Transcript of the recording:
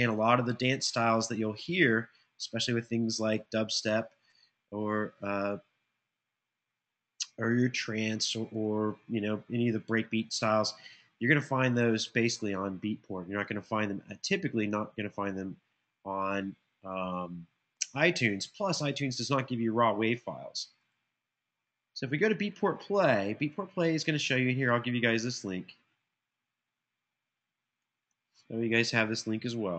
And a lot of the dance styles that you'll hear, especially with things like dubstep or your trance or any of the breakbeat styles, you're going to find those basically on Beatport. You're not going to find them, typically not going to find them on iTunes. Plus, iTunes does not give you raw WAV files. So if we go to Beatport Play is going to show you here. I'll give you guys this link. So you guys have this link as well.